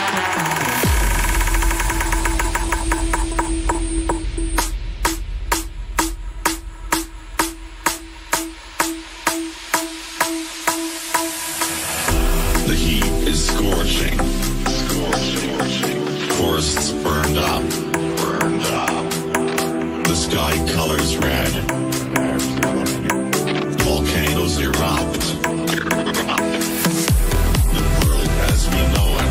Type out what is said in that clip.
The heat is scorching. Forests burned up. The sky colors red. Volcanoes erupt.